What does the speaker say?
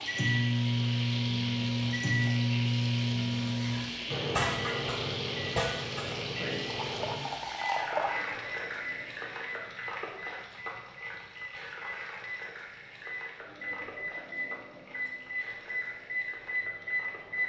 (no speech)